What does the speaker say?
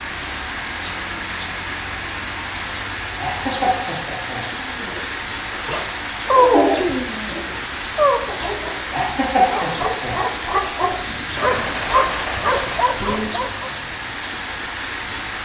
(no speech)